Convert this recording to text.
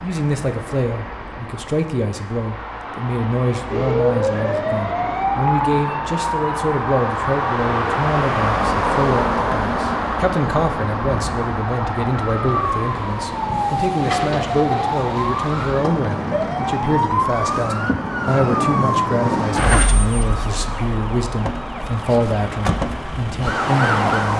Using this like a flail, we could strike the ice a blow that made a noise well nigh as loud as a gun. When we gave just the right sort of blow, the trout would return on their backs and float up the banks. Captain Coffin at once ordered the men to get into our boat with their implements, and taking the smashed boat in tow, we returned to our own raft, which appeared to be fast down. I were too much gratified to question Neil with his superior wisdom, and followed after him, intent only on getting